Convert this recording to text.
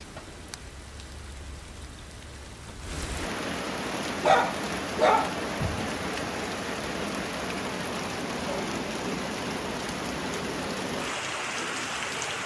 (no speech)